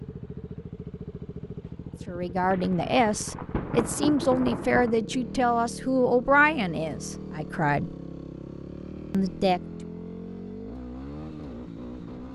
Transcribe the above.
So regarding the S, it seems only fair that you tell us who O'Brien is, I cried. On the deck